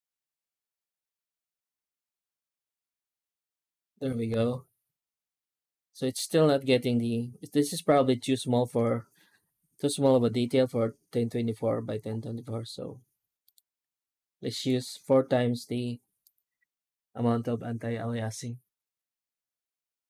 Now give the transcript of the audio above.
There we go. So it's still not getting the. This is probably too small of a detail for 1024 by 1024. So let's use 4 times the amount of anti-aliasing.